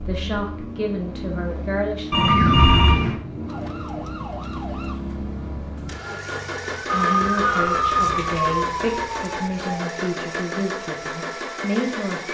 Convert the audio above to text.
The shock given to her girlish and new approach of the day, fixed for committing her future to ruthlessness, made her